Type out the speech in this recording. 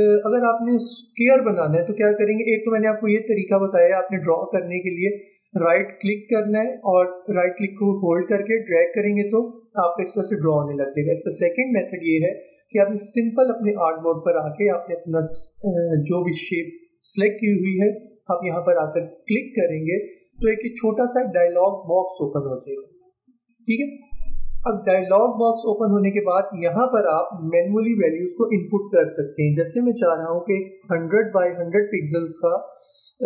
अगर आपने स्क्वायर बनाना है तो क्या करेंगे, एक तो मैंने आपको ये तरीका बताया, आपने ड्रॉ करने के लिए राइट क्लिक करना है और राइट क्लिक को होल्ड करके ड्रैग करेंगे तो आपका इस तरह से ड्रॉ होने लग जाएगा। इसका सेकंड मेथड ये है कि आपने सिंपल अपने आर्ट बोर्ड पर आके आपने अपना जो भी शेप सेलेक्ट की हुई है आप यहाँ पर आकर क्लिक करेंगे तो एक छोटा सा डायलॉग बॉक्स ओपन हो जाएगा। ठीक है, अब डायलॉग बॉक्स ओपन होने के बाद यहाँ पर आप मैन्युअली वैल्यूज को इनपुट कर सकते हैं। जैसे मैं चाह रहा हूँ कि 100 by 100 पिक्सल्स का